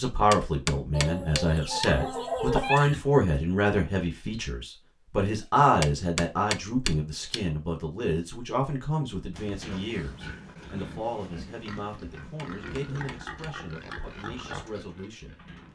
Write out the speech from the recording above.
is a powerfully built man, as I have said, with a fine forehead and rather heavy features, but his eyes had that odd drooping of the skin above the lids which often comes with advancing years, and the fall of his heavy mouth at the corners gave him an expression of pugnacious resolution.